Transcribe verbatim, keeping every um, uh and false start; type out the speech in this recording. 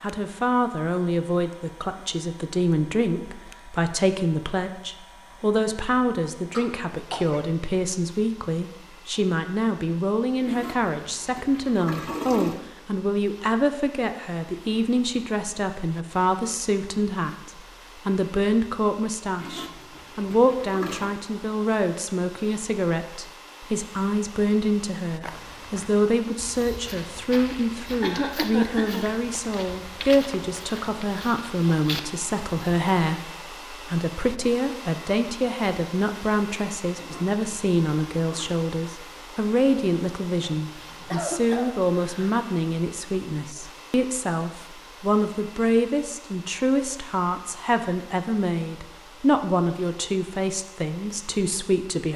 Had her father only avoided the clutches of the demon drink by taking the pledge, or those powders the drink habit cured in Pearson's Weekly, she might now be rolling in her carriage, second to none. Oh, and will you ever forget her the evening she dressed up in her father's suit and hat, and the burned cork moustache, and walked down Tritonville Road smoking a cigarette? His eyes burned into her, as though they would search her through and through, read her very soul. Gertie just took off her hat for a moment to settle her hair, and a prettier, a daintier head of nut-brown tresses was never seen on a girl's shoulders. A radiant little vision, and soothed, almost maddening in its sweetness. She itself, one of the bravest and truest hearts heaven ever made, not one of your two-faced things, too sweet to be